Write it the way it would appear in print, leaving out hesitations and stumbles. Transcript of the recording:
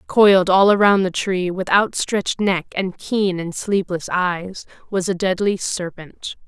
Coiled all around the tree, with outstretched neck and keen and sleepless eyes, was a deadly serpent.